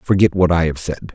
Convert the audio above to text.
Forget what I have said.